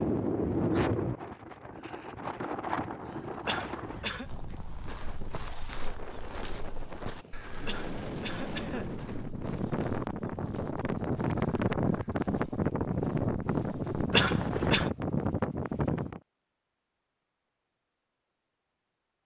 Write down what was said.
(no speech)